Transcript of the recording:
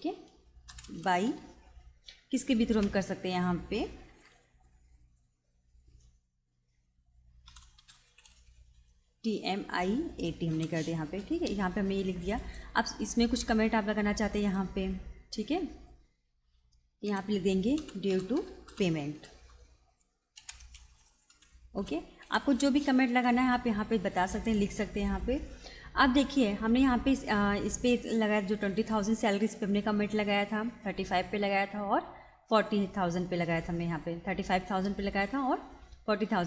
Okay, by किसके भी through हम कर सकते हैं यहाँ पे, TMI80 हमने कर दिया यहाँ पे। ठीक है, यहाँ पे हमने ये लिख दिया। अब इसमें कुछ कमेंट आप लगाना चाहते हैं यहाँ पे, ठीक है, यहाँ पे लिख देंगे ड्यू टू पेमेंट। ओके, आपको जो भी कमेंट लगाना है आप यहाँ पे बता सकते हैं, लिख सकते हैं यहाँ पे। अब देखिए हमने यहाँ पे इस पे लगाया जो 20,000 सैलरी, इस पे हमने कमेंट लगाया था, 35 पे लगाया था और 40,000 पे लगाया था। हमने यहाँ पे 35,000 पे लगाया था और 40,000